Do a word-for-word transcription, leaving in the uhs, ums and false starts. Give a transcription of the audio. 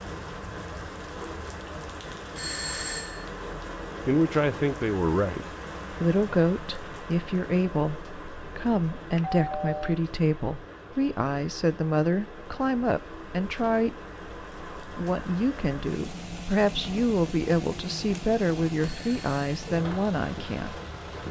In which I think they were right. Little goat, if you're able, come and deck my pretty table. Three Eyes, said the mother, climb up and try what you can do. Perhaps you will be able to see better with your three eyes than One Eye can.